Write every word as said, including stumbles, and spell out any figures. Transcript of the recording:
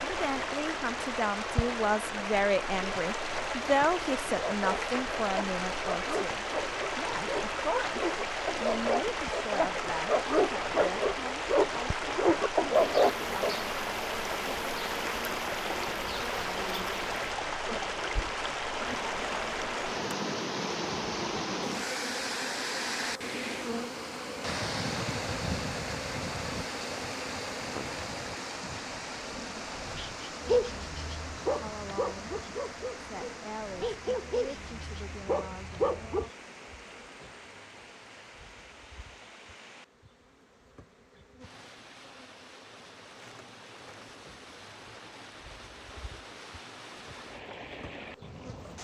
Evidently, Humpty Dumpty was very angry, though he said nothing for a minute or two. Yes, of course. You may be sure of that.